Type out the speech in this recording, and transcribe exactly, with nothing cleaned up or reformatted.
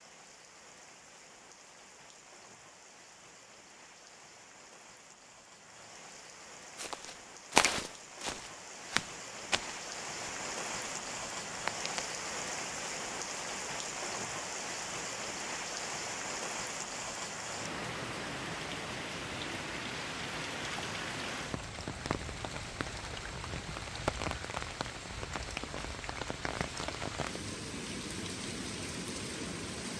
(no speech)